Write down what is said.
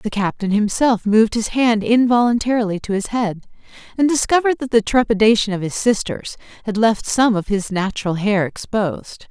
The captain himself moved his hand involuntarily to his head, and discovered that the trepidation of his sisters had left some of his natural hair exposed.